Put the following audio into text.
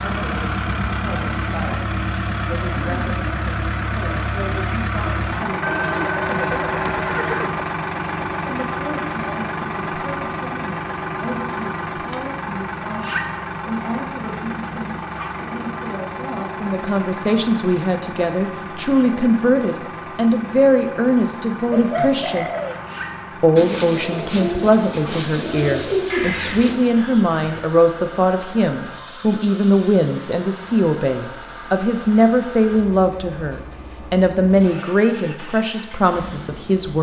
The conversations we had together, truly converted and a very earnest, devoted Christian. Old Ocean came pleasantly to her ear, and sweetly in her mind arose the thought of him whom even the winds and the sea obey, of his never-failing love to her, and of the many great and precious promises of his word.